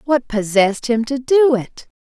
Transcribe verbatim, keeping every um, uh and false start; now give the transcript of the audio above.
What possessed him to do it?